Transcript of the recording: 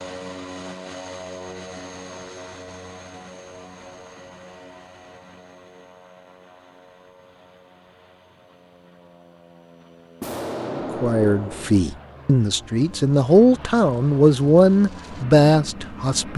Required fee in the streets, and the whole town was one vast hospital.